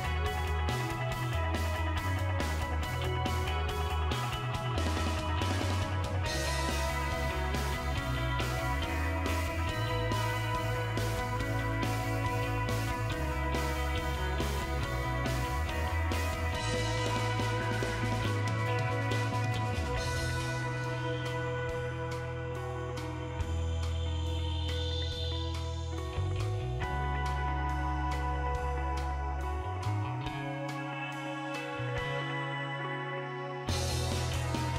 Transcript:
(no speech)